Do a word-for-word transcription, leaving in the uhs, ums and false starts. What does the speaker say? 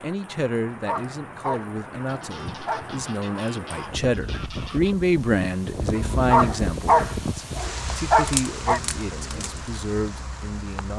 Any cheddar that isn't colored with annatto is known as white cheddar. Green Bay brand is a fine example of it. The antiquity of it is preserved in the